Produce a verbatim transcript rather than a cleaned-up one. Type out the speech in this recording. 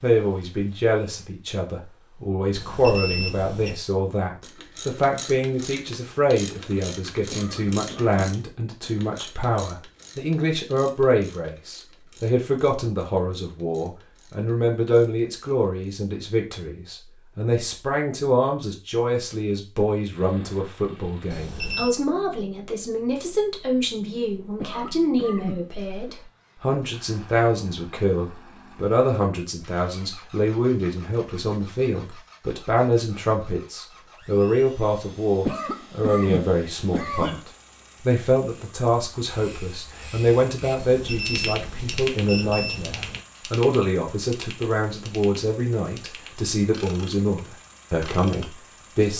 They've always been jealous of each other, always quarrelling about this or that. The fact being that each is afraid of the others getting too much land and too much power. The English are a brave race. They had forgotten the horrors of war, and remembered only its glories and its victories, and they sprang to arms as joyously as boys run to a football game. I was marvelling at this magnificent ocean view when Captain Nemo appeared. Hundreds and thousands were killed, but other hundreds and thousands lay wounded and helpless on the field. But banners and trumpets, though a real part of war, are only a very small part. They felt that the task was hopeless, and they went about their duties like people in a nightmare. An orderly officer took the rounds of the wards every night to see that all was in order. They're coming. Bis